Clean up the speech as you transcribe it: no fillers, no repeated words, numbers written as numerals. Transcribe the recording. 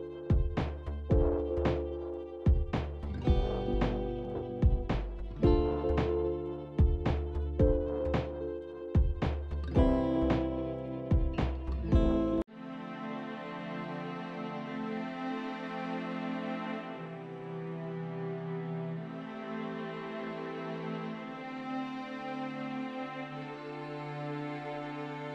(no speech)